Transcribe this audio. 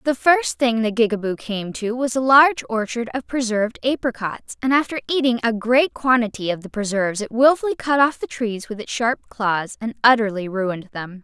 The first thing the Gigaboo came to was a large orchard of preserved apricots, and after eating a great quantity of the preserves, it willfully cut off the trees with its sharp claws and utterly ruined them.